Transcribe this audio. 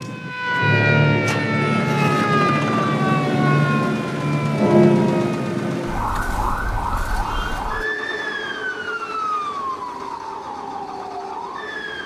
(no speech)